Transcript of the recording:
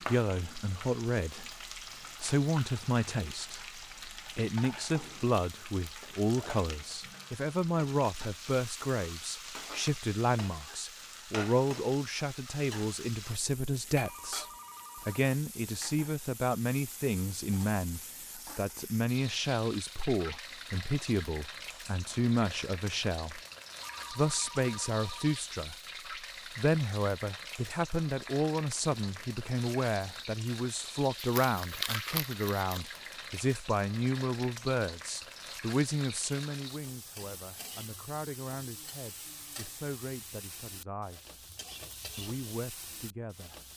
yellow and hot red, so wanteth my taste. It mixeth blood with all colours. If ever my wrath have burst graves, shifted landmarks, or rolled old shattered tables into precipitous depths, again it deceiveth about many things in man, that many a shell is poor and pitiable, and too much of a shell. Thus spake Zarathustra. Then, however, it happened that all on a sudden he became aware that he was flocked around and trotted around, as if by innumerable birds. The whizzing of so many wings, however, and the crowding around his head was so great that he shut his eyes. We wept together,